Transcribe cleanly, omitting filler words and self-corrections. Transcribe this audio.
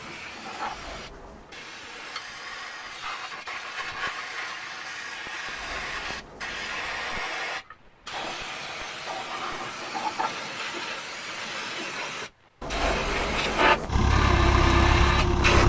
(no speech)